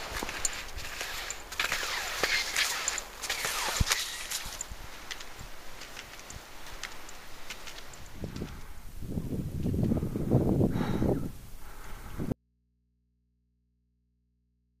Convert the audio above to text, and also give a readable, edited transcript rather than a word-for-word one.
(no speech)